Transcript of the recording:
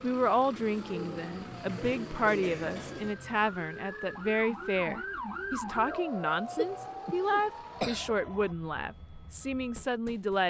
We were all drinking then, a big party of us, in a tavern at that very fair. "He's talking nonsense?" he laughed, his short wooden laugh, seeming suddenly delighted